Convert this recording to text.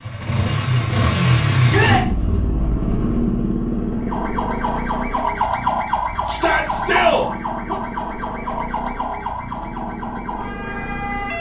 Stand still!